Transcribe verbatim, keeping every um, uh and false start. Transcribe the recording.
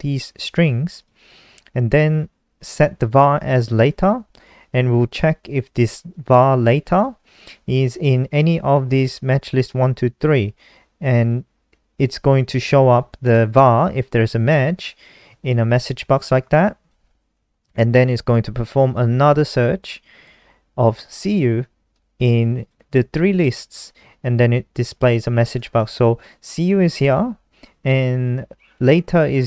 these strings and then set the var as later, and we'll check if this var later is in any of these match list one, two, three, and it's going to show up the var if there's a match in a message box like that, and then it's going to perform another search of see you in the three lists, and then it displays a message box. So see you is here and later is